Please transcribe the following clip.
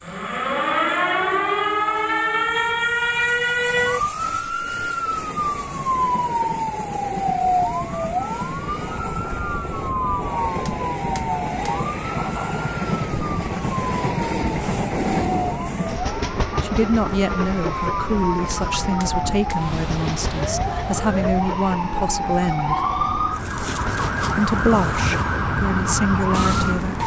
She did not yet know how cruelly such things were taken by the monsters as having only one possible end, and to blush for any singularity of action.